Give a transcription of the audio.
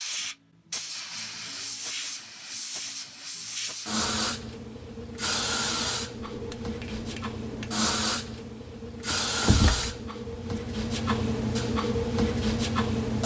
(no speech)